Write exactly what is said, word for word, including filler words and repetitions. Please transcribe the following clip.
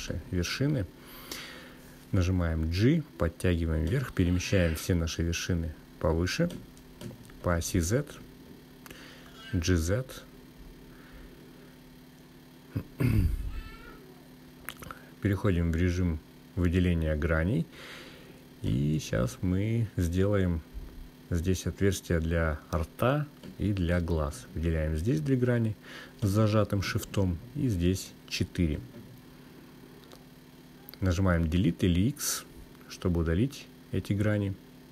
вершины. Нажимаем G, подтягиваем вверх, перемещаем все наши вершины повыше, по оси Z, джи зет. Переходим в режим выделения граней. И сейчас мы сделаем здесь отверстие для рта и для глаз. Выделяем здесь две грани с зажатым шифтом и здесь четыре. Нажимаем Delete или X, чтобы удалить эти грани.